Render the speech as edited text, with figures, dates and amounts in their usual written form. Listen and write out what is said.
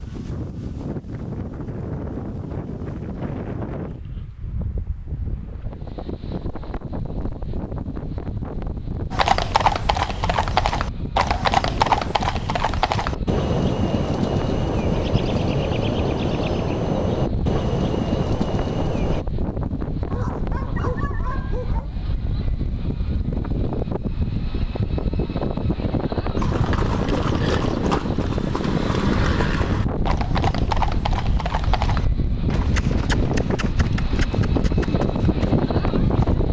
(no speech)